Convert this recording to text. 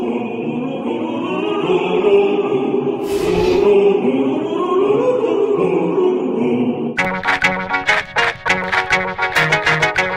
(no speech)